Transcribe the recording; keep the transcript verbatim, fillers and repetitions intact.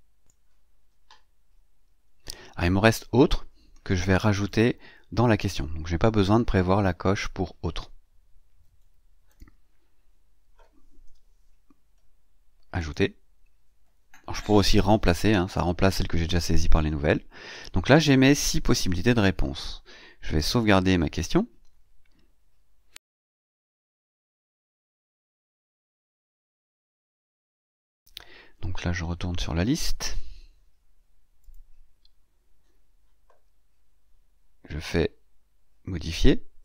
Ah, il me reste autre que je vais rajouter dans la question. Donc je n'ai pas besoin de prévoir la coche pour autre. Ajouter. Alors je pourrais aussi remplacer, hein, ça remplace celle que j'ai déjà saisie par les nouvelles. Donc là j'ai mes six possibilités de réponse. Je vais sauvegarder ma question. Donc là je retourne sur la liste. Je fais modifier.